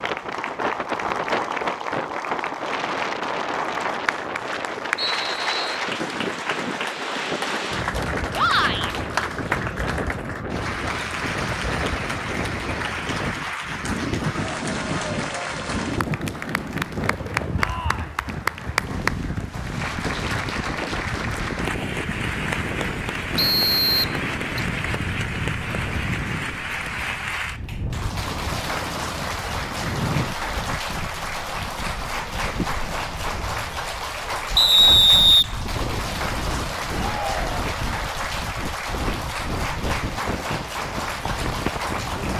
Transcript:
(no speech)